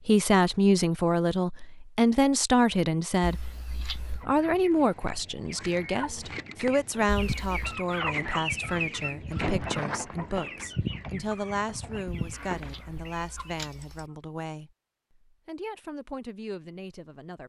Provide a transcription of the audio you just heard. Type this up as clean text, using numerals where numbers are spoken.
He sat musing for a little, and then started and said, "Are there any more questions, dear guest?" Through its round-topped doorway passed furniture and pictures and books, until the last room was gutted and the last van had rumbled away. "And yet, from the point of view of the native of another